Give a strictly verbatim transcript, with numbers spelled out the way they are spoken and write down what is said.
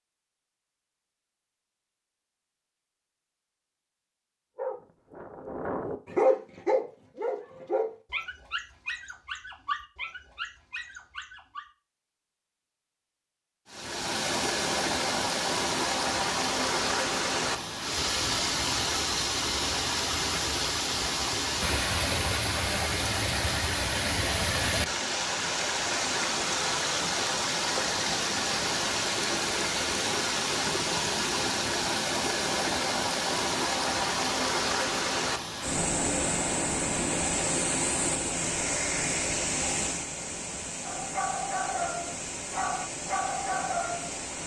(no speech)